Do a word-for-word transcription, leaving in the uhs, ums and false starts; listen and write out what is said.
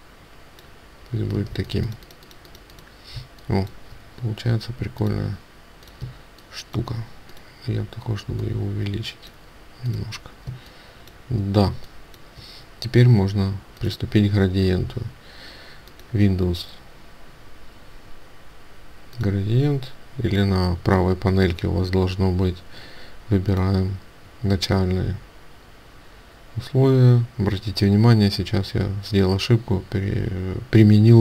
То есть будет таким. О, получается прикольная штука. Я бы такой, чтобы его увеличить немножко. Да. Теперь можно приступить к градиенту. Windows. Градиент. Или на правой панельке у вас должно быть. Выбираем начальные условия. Обратите внимание, сейчас я сделал ошибку, применил